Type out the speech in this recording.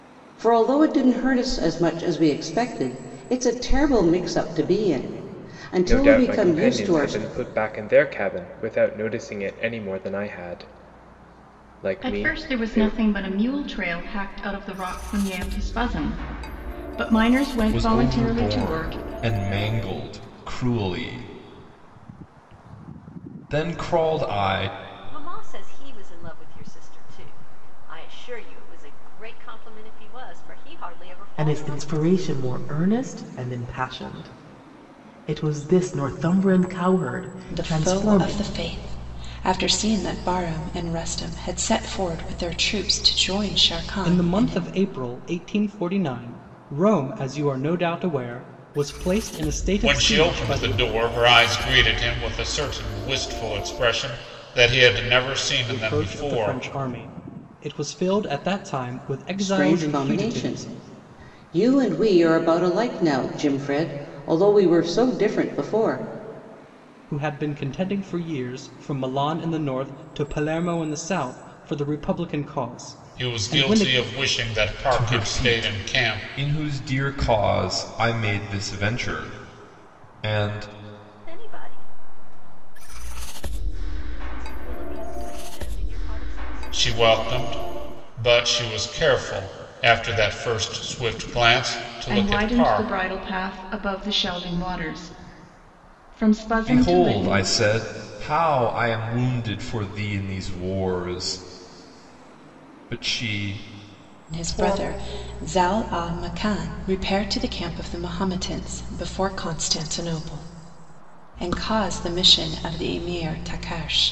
For although it didn't hurt us as much as we expected, it's a terrible mix-up to be in. Until we become used to our... had been put back in their cabin without noticing it any more than I had. Like me. At first there was nothing but a mule trail hacked out of the rock from Yale to Spuzzum. But miners went voluntarily to work and mangled cruelly. Then crawled I. Mama says he was in love with your sister too. I assure you it was a great compliment if he was, for he hardly ever falls. And his inspiration more earnest and impassioned. It was this Northumbrian cowherd, the foe of the faith, after seeing that Bahram and Rustam had set forward with their troops to join Shere Khan. In the month of April 1849, Rome, as you are no doubt aware, was placed in a state of siege. When she opened the door, her eyes greeted him with a certain wistful expression that he had never seen in them before. The French army. It was filled at that time with exiles and fugitives. You and we are about alike now, Jimfred, although we were so different before. Who had been contending for years, from Milan in the north to Palermo in the south, for the Republican cause. He was guilty of wishing that Park had stayed in camp. In whose dear cause I made this venture. And... anybody. She welcomed, but she was careful, after that first swift glance, to look at Park. And widened the bridle path above the shelving waters. From Spuzzum Behold, I said, how I am wounded for thee in these wars. But she... His brother, Zal al-Makan, repaired to the camp of the Mahometans before Constantinople, and caused the mission of the Emir Takarsh